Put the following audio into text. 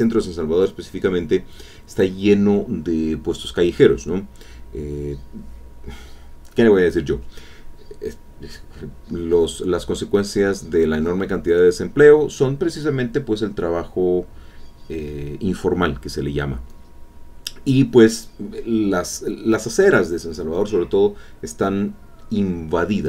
centro de San Salvador específicamente está lleno de puestos callejeros, ¿no? ¿Qué le voy a decir yo? Las consecuencias de la enorme cantidad de desempleo son precisamente pues el trabajo informal, que se le llama. Y pues las aceras de San Salvador sobre todo están invadidas